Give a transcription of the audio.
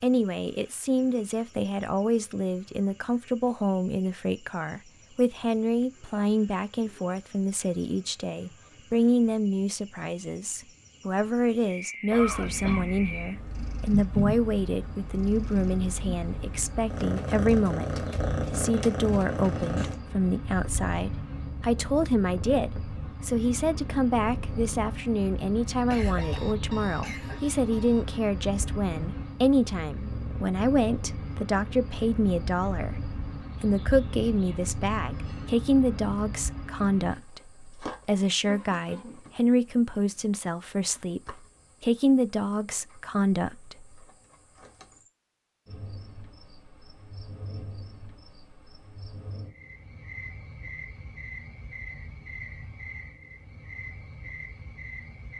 Anyway, it seemed as if they had always lived in the comfortable home in the freight car, with Henry plying back and forth from the city each day, bringing them new surprises. Whoever it is knows there's someone in here. And the boy waited with the new broom in his hand, expecting every moment to see the door open from the outside. I told him I did, so he said to come back this afternoon anytime I wanted, or tomorrow. He said he didn't care just when, anytime. When I went, the doctor paid me $1, and the cook gave me this bag. Taking the dog's conduct as a sure guide, Henry composed himself for sleep. Taking the dog's conduct.